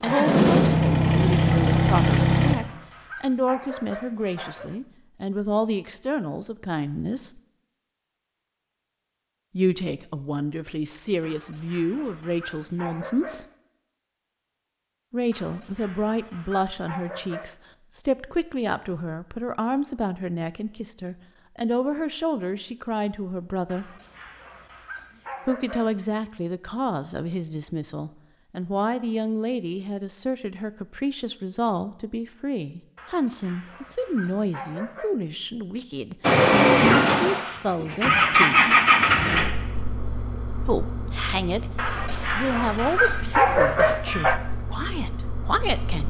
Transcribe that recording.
rose gold in the proper respect, and Dorcas met her graciously, and with all the externals of kindness. "You take a wonderfully serious view of Rachel's nonsense." Rachel, with a bright blush on her cheeks, stepped quickly up to her, put her arms about her neck and kissed her, and over her shoulders she cried to her brother. Who could tell exactly the cause of his dismissal, and why the young lady had asserted her capricious resolve to be free? "Hanson, it's so noisy and foolish and wicked, and vulgar too. Oh, hang it, you'll have all the people about you. Quiet, can't